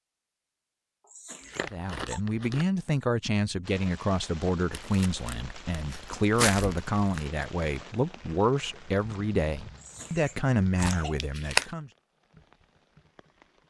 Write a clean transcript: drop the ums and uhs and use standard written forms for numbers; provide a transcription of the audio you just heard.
Out, and we began to think our chance of getting across the border to Queensland and clear out of the colony that way looked worse every day. That kind of manner with him that comes...